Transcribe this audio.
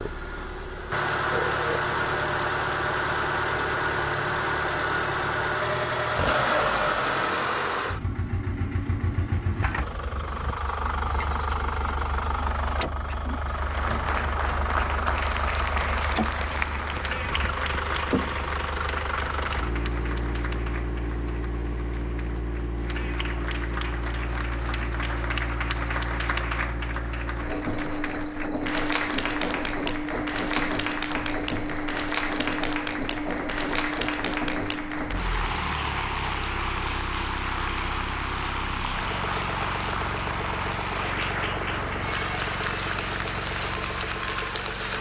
(no speech)